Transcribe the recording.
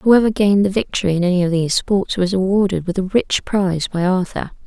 Whoever gained the victory in any of these sports was awarded with a rich prize by Arthur.